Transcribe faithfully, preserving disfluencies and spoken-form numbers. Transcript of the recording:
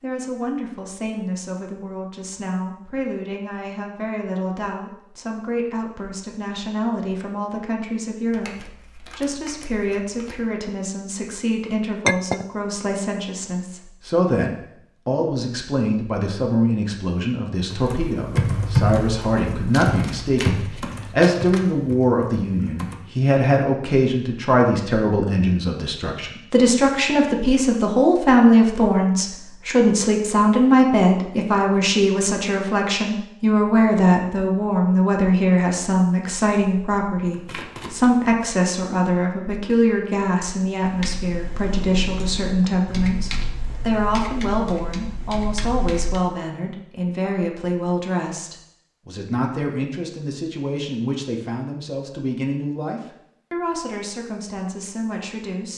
There is a wonderful sameness over the world just now, preluding, I have very little doubt, some great outburst of nationality from all the countries of Europe, just as periods of Puritanism succeed intervals of gross licentiousness. So then, all was explained by the submarine explosion of this torpedo. Cyrus Harding could not be mistaken, as during the War of the Union, he had had occasion to try these terrible engines of destruction. The destruction of the peace of the whole family of Thorns. Shouldn't sleep sound in my bed if I were she with such a reflection. You are aware that, though warm, the weather here has some exciting property, some excess or other of a peculiar gas in the atmosphere prejudicial to certain temperaments. They are often well-born, almost always well-mannered, invariably well-dressed. Was it not their interest in the situation in which they found themselves to begin a new life? Rossiter's circumstances so much reduced,